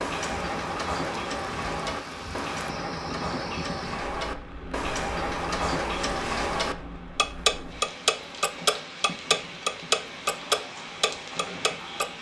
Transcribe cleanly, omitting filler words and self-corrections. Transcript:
(no speech)